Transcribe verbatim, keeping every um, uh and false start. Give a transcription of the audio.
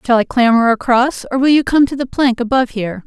Shall I clamber across, or will you come to the plank above here?